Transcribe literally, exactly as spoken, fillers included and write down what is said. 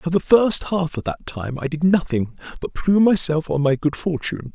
For the first half of that time I did nothing but plume myself on my good fortune,